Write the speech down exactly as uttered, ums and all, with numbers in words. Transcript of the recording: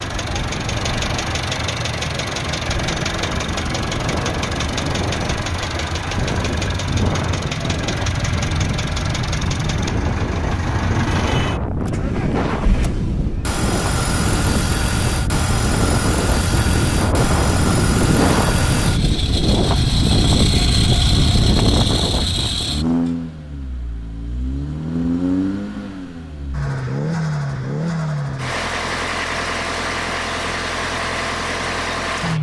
(no speech)